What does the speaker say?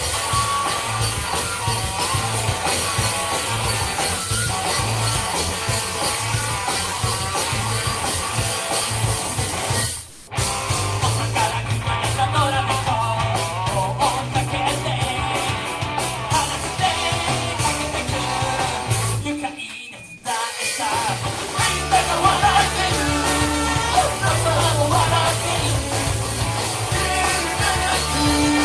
(no speech)